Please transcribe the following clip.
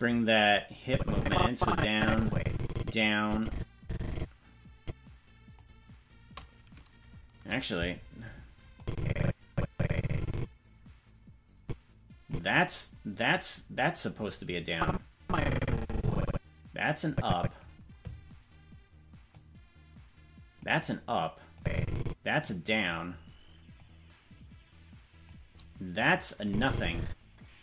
bring that hip momenta down, down. Actually, that's supposed to be a down. That's an up. That's an up. That's a down. That's a nothing.